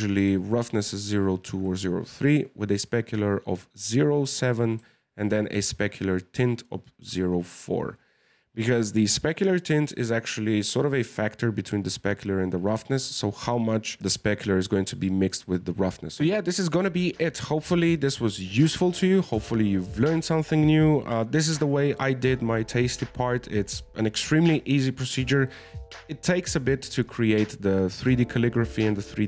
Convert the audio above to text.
Usually roughness is 0.2 or 0.3 with a specular of 0.7 and then a specular tint of 0.4. Because the specular tint is actually sort of a factor between the specular and the roughness. So how much the specular is going to be mixed with the roughness. So yeah, this is going to be it. Hopefully this was useful to you. Hopefully you've learned something new. This is the way I did my tasty part. It's an extremely easy procedure. It takes a bit to create the 3D calligraphy and the 3D